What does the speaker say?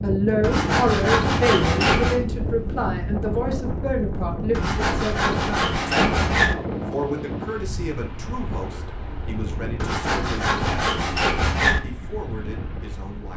A low, hollow, vague, lamented reply, and the voice of Bonaparte lifted itself to triumph. For with the courtesy of a true host he was ready to serve his ambassador, and he forwarded his own wife.